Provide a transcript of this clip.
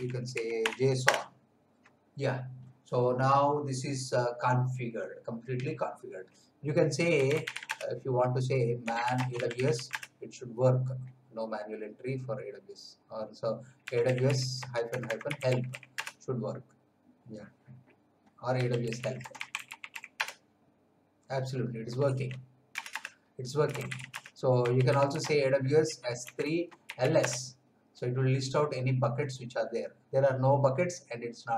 you can say JSON. Yeah, so now this is configured, completely configured. You can say if you want to say man AWS, it should work, no manual entry for AWS. Also AWS -- help should work, yeah, or AWS help. Absolutely, it is working. It's working. So you can also say AWS S3 LS. So it will list out any buckets which are there. There are no buckets and it's not